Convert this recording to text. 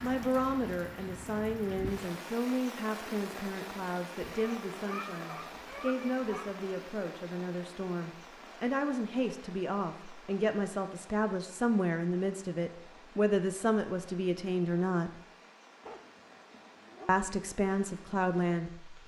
My barometer and the sighing winds and filmy, half-transparent clouds that dimmed the sunshine gave notice of the approach of another storm, and I was in haste to be off and get myself established somewhere in the midst of it, whether the summit was to be attained or not. A vast expanse of cloudland,